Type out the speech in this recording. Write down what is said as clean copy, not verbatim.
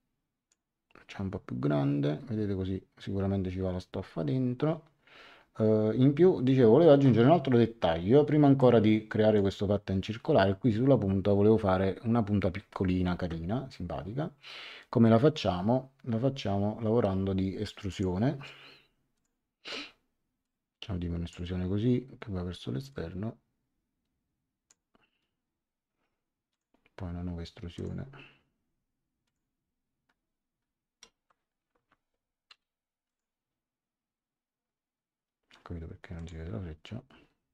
facciamo un po' più grande, vedete, così sicuramente ci va la stoffa dentro. In più, dicevo, volevo aggiungere un altro dettaglio. Prima ancora di creare questo pattern circolare, qui sulla punta volevo fare una punta piccolina, carina, simpatica. Come la facciamo? La facciamo lavorando di estrusione. Facciamo tipo un'estrusione così, che va verso l'esterno. Poi una nuova estrusione. Capito perché non si vede la freccia.